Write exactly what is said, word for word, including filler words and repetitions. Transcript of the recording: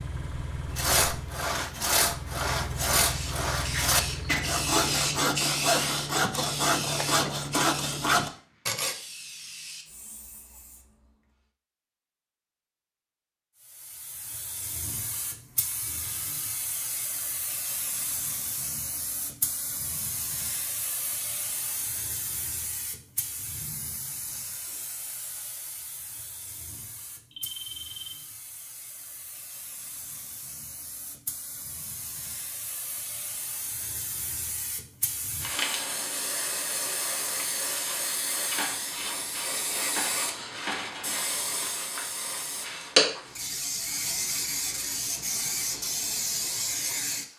(no speech)